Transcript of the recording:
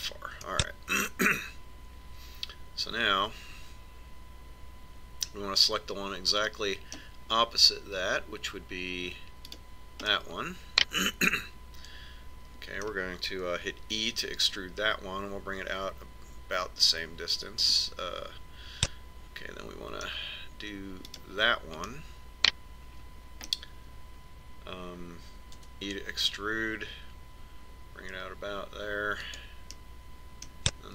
far. Alright. So now we want to select the one exactly opposite that, which would be that one. Okay, we're going to hit E to extrude that one, and we'll bring it out about the same distance. Okay, then we want to do that one. E to extrude, bring it out about there.